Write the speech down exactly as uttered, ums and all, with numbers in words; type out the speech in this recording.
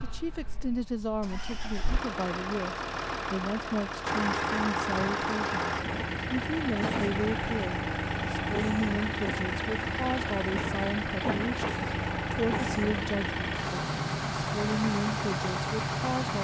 The chief extended his arm and took the eagle by the wrist. They once more exchanged friendly salutations. In a few minutes they reappeared, escorting the young prisoners who had paused all their solemn preparations toward the seat of judgment. Escorting the young prisoners who had paused all